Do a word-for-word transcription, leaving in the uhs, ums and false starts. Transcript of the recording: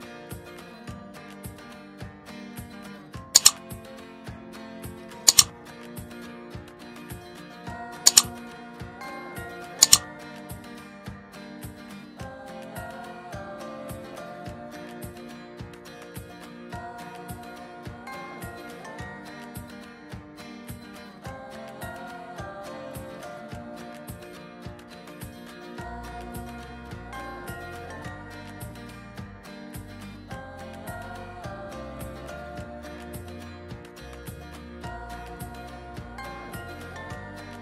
(no speech)